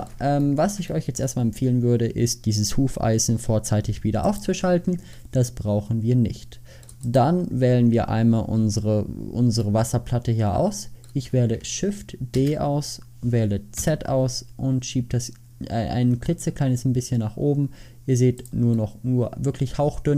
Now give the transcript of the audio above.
Was ich euch jetzt erstmal empfehlen würde, ist dieses Hufeisen vorzeitig wieder aufzuschalten. Das brauchen wir nicht. Dann wählen wir einmal unsere Wasserplatte hier aus. Ich wähle Shift D aus, wähle Z aus und schiebe das ein klitzekleines bisschen nach oben. Ihr seht nur wirklich hauchdünn.